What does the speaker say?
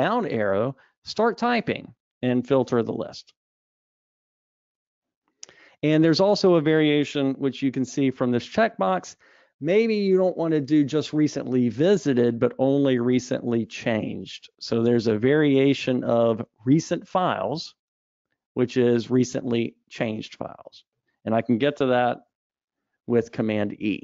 down arrow, start typing and filter the list. And there's also a variation which you can see from this checkbox. Maybe you don't want to do just recently visited, but only recently changed. So there's a variation of recent files, which is recently changed files. And I can get to that with Command E.